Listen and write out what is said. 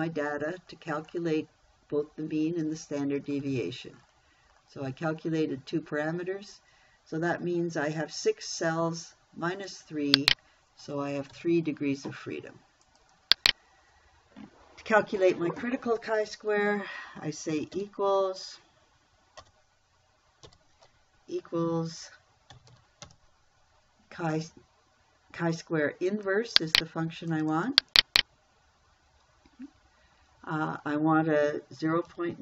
my data to calculate both the mean and the standard deviation. So I calculated 2 parameters. So that means I have 6 cells minus 3, so I have 3 degrees of freedom. To calculate my critical chi-square, I say equals chi-square inverse is the function I want. I want a 0.9